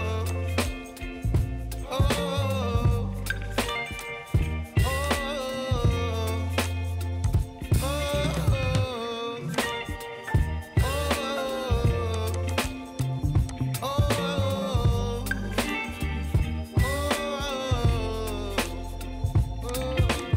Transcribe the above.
(no speech)